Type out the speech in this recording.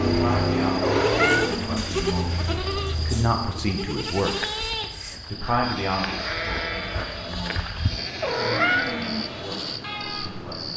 could not proceed to his work, deprived of the object.